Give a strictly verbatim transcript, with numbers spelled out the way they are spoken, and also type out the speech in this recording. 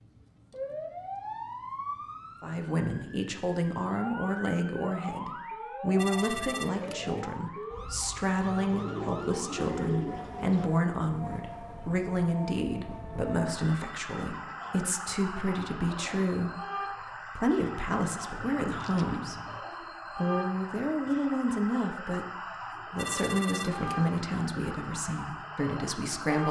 Five women, each holding arm or leg or head. We were lifted like children, straddling helpless children, and borne onward, wriggling indeed, but most ineffectually. It's too pretty to be true. Plenty of palaces, but where are the homes? Oh, there are little ones enough, but that certainly was different from any towns we had ever seen. As we scrambled